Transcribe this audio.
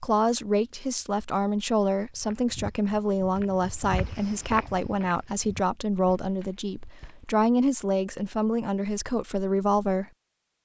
Claus raked his left arm and shoulder. Something struck him heavily along the left side, and his cap light went out as he dropped and rolled under the Jeep, drawing in his legs and fumbling under his coat for the revolver.